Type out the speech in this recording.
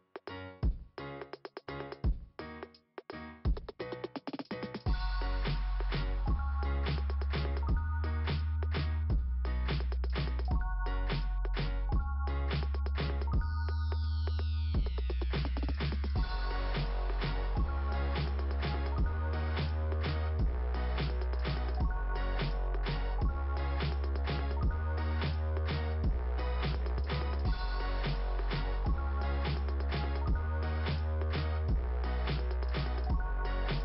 (no speech)